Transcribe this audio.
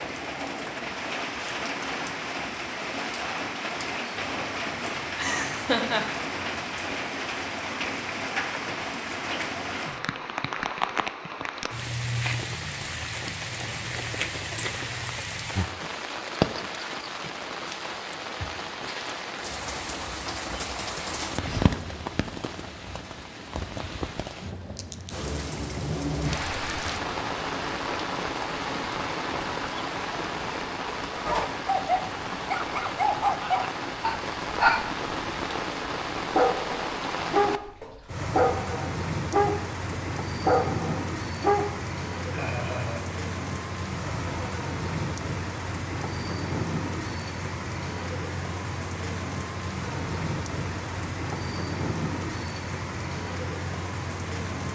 (no speech)